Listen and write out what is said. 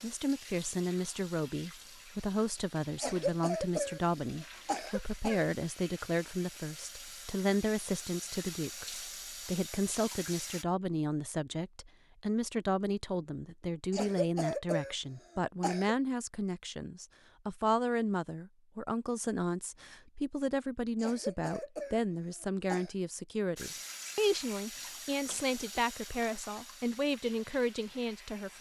Mr. Macpherson and Mr. Roby, with a host of others who had belonged to Mr. Daubeny, were prepared, as they declared from the first, to lend their assistance to the Duke. They had consulted Mr. Daubeny on the subject, and Mr. Daubeny told them that their duty lay in that direction. But when a man has connections, a father and mother, or uncles and aunts, people that everybody knows about, then there is some guarantee of security. Occasionally, Anne slanted back her parasol and waved an encouraging hand to her